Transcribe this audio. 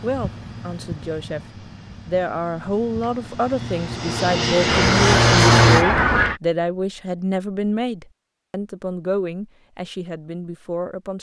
Well, answered Joseph, there are a whole lot of other things besides working here in this world that I wish had never been made. And upon going, as she had been before upon